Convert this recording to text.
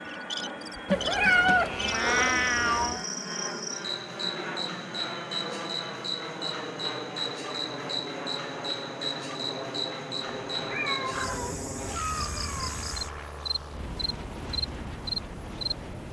(no speech)